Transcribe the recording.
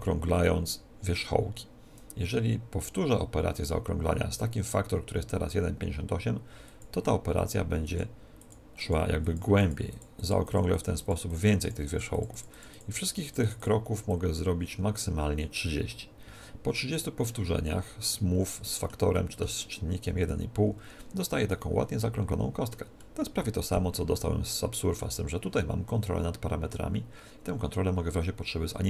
zaokrąglając wierzchołki. Jeżeli powtórzę operację zaokrąglania z takim faktor, który jest teraz 1,58, to ta operacja będzie szła jakby głębiej. Zaokrąglę w ten sposób więcej tych wierzchołków. I wszystkich tych kroków mogę zrobić maksymalnie 30. Po 30 powtórzeniach smooth z faktorem czy też z czynnikiem 1,5 dostaję taką ładnie zaokrągloną kostkę. To jest prawie to samo, co dostałem z Subsurfa, z tym, że tutaj mam kontrolę nad parametrami i tę kontrolę mogę w razie potrzeby zanimować.